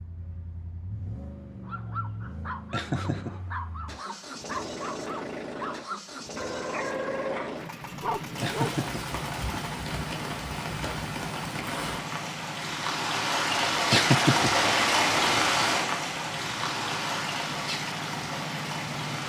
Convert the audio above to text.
(no speech)